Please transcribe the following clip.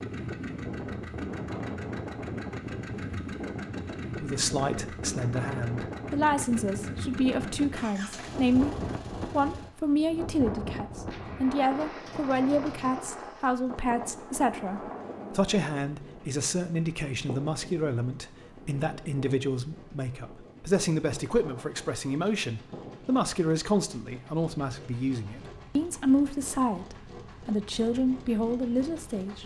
with a slight, slender hand. The licenses should be of two kinds, namely, one for mere utility cats, and the other for valuable cats, household pets, etc. Such a hand is a certain indication of the muscular element in that individual's makeup. Possessing the best equipment for expressing emotion, the muscular is constantly and automatically using it. Beans are moved aside, and the children behold a little stage